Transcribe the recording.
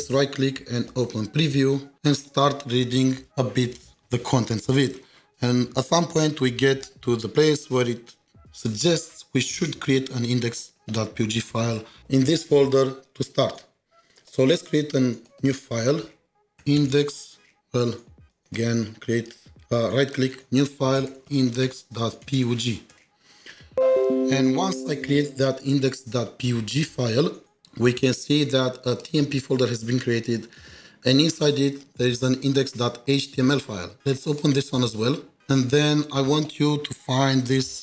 right click and open preview and start reading a bit the contents of it. And at some point we get to the place where it suggests we should create an index.png file in this folder to start. So let's create a new file, index, well, again, create right click, new file, index.png. And once I create that index.png file, we can see that a TMP folder has been created, and inside it there is an index.html file. Let's open this one as well. And then I want you to find this